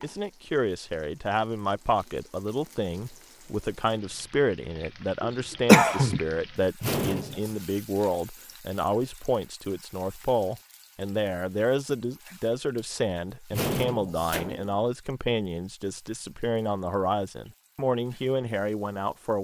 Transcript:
Isn't it curious, Harry, to have in my pocket a little thing with a kind of spirit in it that understands the spirit that is in the big world and always points to its North Pole? And there is a desert of sand and a camel dying and all his companions just disappearing on the horizon. One morning, Hugh and Harry went out for a